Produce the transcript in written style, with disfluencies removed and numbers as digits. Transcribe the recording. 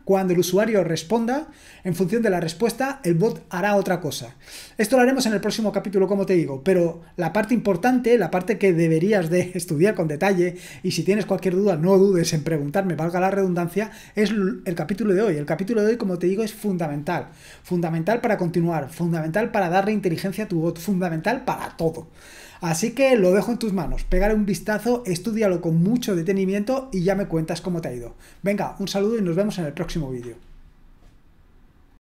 Cuando el usuario responda, en función de la respuesta, el bot hará otra cosa. Esto lo haremos en el próximo capítulo, como te digo, pero la parte importante, la parte que deberías de estudiar con detalle, y si tienes cualquier duda, no dudes en preguntarme, valga la redundancia, es el capítulo de hoy. El capítulo de hoy, como te digo, es fundamental. Fundamental para continuar, fundamental para darle inteligencia a tu bot, fundamental para todo. Así que lo dejo en tus manos, pégale un vistazo, estúdialo con mucho detenimiento y ya me cuentas cómo te ha ido. Venga, un saludo y nos vemos en el próximo vídeo.